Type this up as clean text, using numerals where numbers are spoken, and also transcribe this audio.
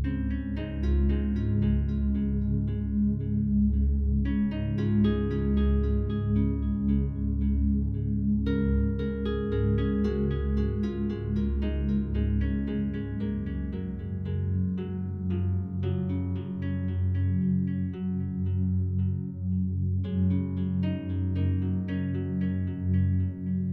(no speech)